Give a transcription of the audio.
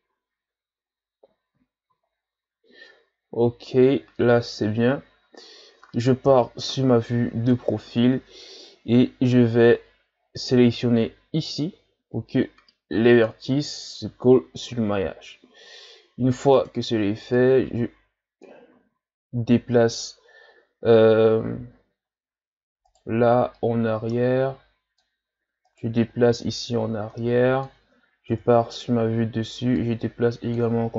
Ok, là c'est bien. Je pars sur ma vue de profil et je vais sélectionner ici pour que les vertices se collent sur le maillage. Une fois que cela est fait, je déplace là en arrière, je déplace ici en arrière, je pars sur ma vue dessus, je déplace également